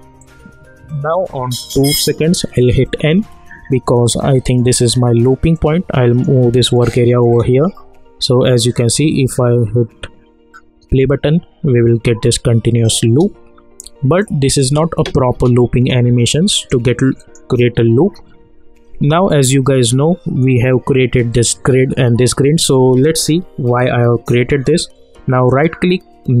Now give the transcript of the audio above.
Now on 2 seconds I'll hit M because I think this is my looping point. I'll move this work area over here. So as you can see, if I hit play button, we will get this continuous loop. But this is not a proper looping animations to create a loop. Now as you guys know, we have created this grid and this grid. So let's see why I have created this. Now right click,